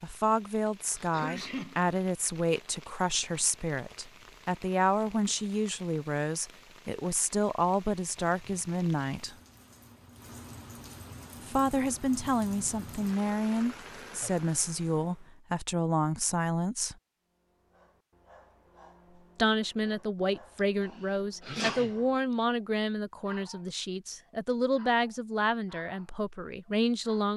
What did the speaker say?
A fog-veiled sky added its weight to crush her spirit. At the hour when she usually rose, it was still all but as dark as midnight. "Father has been telling me something, Marian," said Mrs. Yule after a long silence. Astonishment at the white, fragrant rose, at the worn monogram in the corners of the sheets, at the little bags of lavender and potpourri ranged along